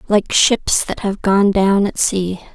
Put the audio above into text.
like ships that have gone down at sea.